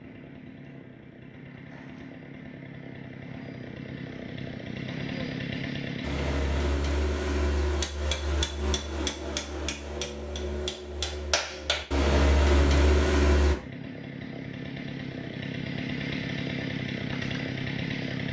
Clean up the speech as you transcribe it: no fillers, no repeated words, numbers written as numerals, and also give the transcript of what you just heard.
(no speech)